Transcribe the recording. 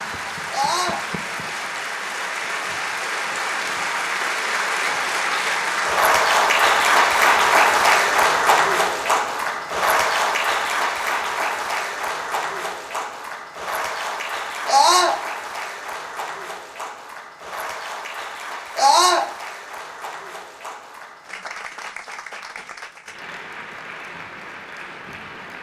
(no speech)